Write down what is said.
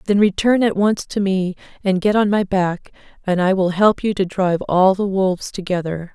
Then return at once to me, and get on my back, and I will help you to drive all the wolves together.